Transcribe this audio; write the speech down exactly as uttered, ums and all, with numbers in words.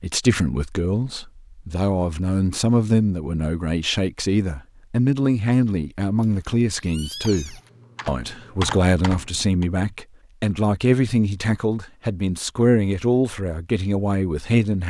It's different with girls, though I've known some of them that were no great shakes either, and middling handily among the clear skins too. Knight was glad enough to see me back, and like everything he tackled, had been squaring it all for our getting away with head and